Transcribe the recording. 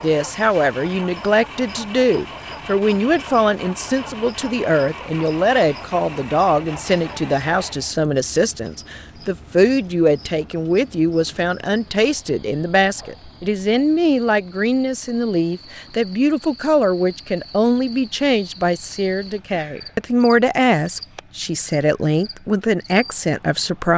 This, however, you neglected to do. For when you had fallen insensible to the earth, and Yoletta had called the dog and sent it to the house to summon assistance, the food you had taken with you was found untasted in the basket. It is in me like greenness in the leaf, that beautiful color which can only be changed by sere decay." "Nothing more to ask?" she said at length, with an accent of surprise.